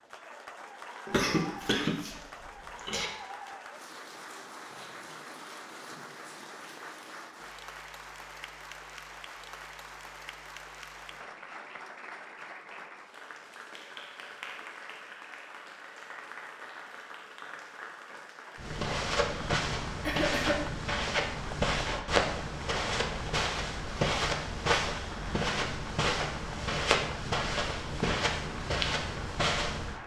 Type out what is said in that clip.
(no speech)